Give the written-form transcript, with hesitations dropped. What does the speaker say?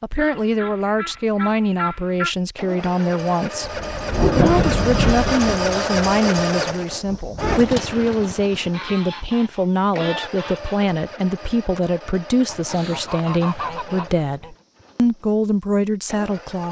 Apparently there were large-scale mining operations carried on there once. The world is rich enough in minerals and mining them is very simple. With its realization came the painful knowledge that the planet and the people that had produced this understanding were dead. Gold-embroidered saddlecloth.